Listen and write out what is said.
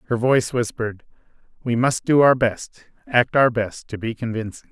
Her voice whispered, "We must do our best, act our best to be convincing."